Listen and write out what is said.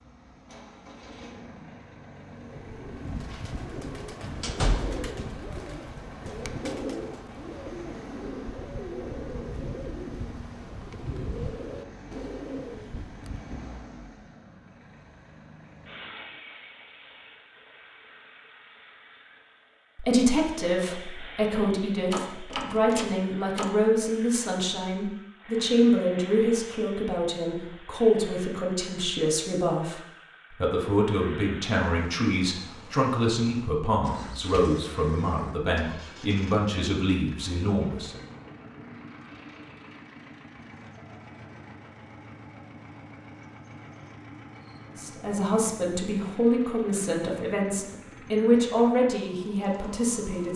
A detective, echoed Edith, brightening like a rose in the sunshine. The Chamberlain drew his cloak about him, cold with a contemptuous rebuff. At the foot of big towering trees, trunkless nipa palms rose from the mud of the bank in bunches of leaves enormous. As a husband to be wholly cognizant of events in which already he had participated